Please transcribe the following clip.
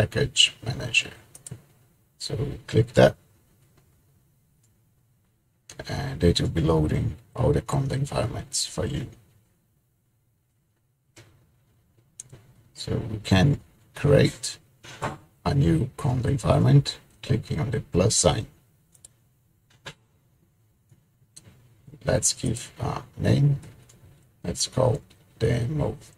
package manager. So click that, and it will be loading all the conda environments for you. So we can create a new conda environment, clicking on the plus sign. Let's give a name. Let's call demo